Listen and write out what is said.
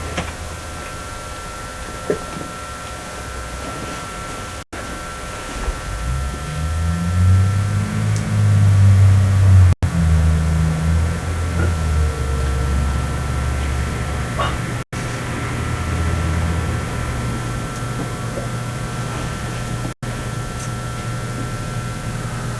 (no speech)